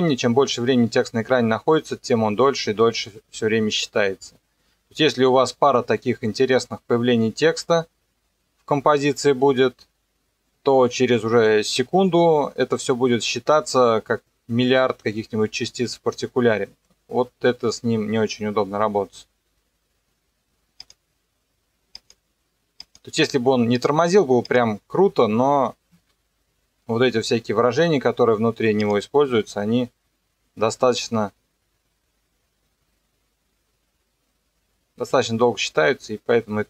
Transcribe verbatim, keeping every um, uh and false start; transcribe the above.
Чем больше времени текст на экране находится, тем он дольше и дольше все время считается. Если у вас пара таких интересных появлений текста в композиции будет, то через уже секунду это все будет считаться как миллиард каких-нибудь частиц в партикуляре. Вот это с ним не очень удобно работать. То есть если бы он не тормозил, было прям круто, но вот эти всякие выражения, которые внутри него используются, они достаточно, достаточно долго считаются, и поэтому это